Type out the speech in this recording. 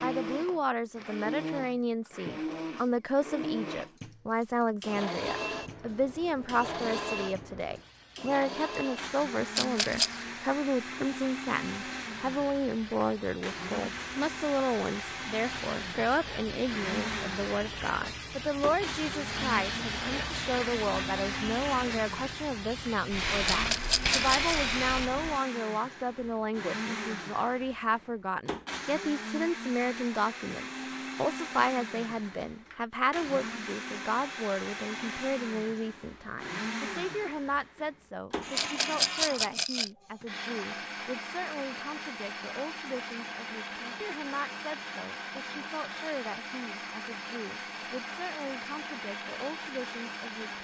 By the blue waters of the Mediterranean Sea, on the coast of Egypt, lies Alexandria, a busy and prosperous city of today. They are kept in a silver cylinder, covered with crimson satin, heavily embroidered with gold. Must the little ones, therefore, grow up in ignorance of the word of God? But the Lord Jesus Christ has come to show the world that it is no longer a question of this mountain or that. The Bible was now no longer locked up in a language which was already half forgotten. Yet these hidden Samaritan documents, falsified as they had been, have had a work to do for God's word within comparatively recent times. The Savior had not said so, because he felt sure that he, as a Jew, would certainly contradict the old traditions of his people. The Savior had not said so, because he felt sure that he, as a Jew, would certainly contradict the old traditions of his people.